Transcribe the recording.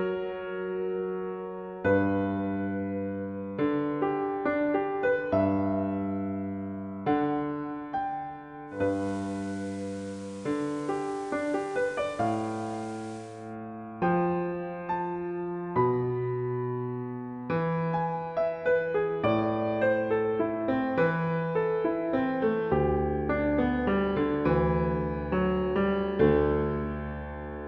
(no speech)